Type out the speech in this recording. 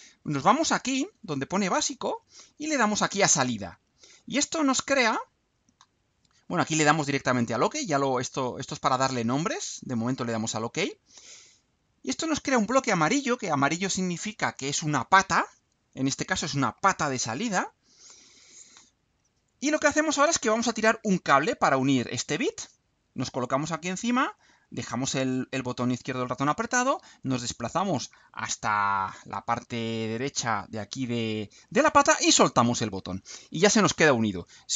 Nos vamos aquí, donde pone básico, y le damos aquí a salida. Y esto nos crea... Bueno, aquí le damos directamente al OK, esto es para darle nombres, de momento le damos al OK. Y esto nos crea un bloque amarillo, que amarillo significa que es una pata, en este caso es una pata de salida. Y lo que hacemos ahora es que vamos a tirar un cable para unir este bit. Nos colocamos aquí encima, dejamos el botón izquierdo del ratón apretado, nos desplazamos hasta la parte derecha de aquí de la pata y soltamos el botón. Y ya se nos queda unido.